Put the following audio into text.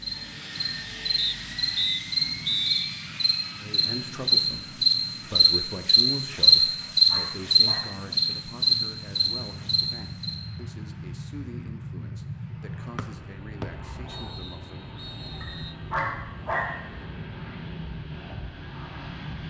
And troublesome, but reflection will show that they safeguard the depositor as well as the bank. This is a soothing influence that causes a relaxation of the muscle.